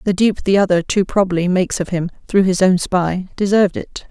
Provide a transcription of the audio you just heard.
The dupe the other too probably makes of him through his own spy deserved it.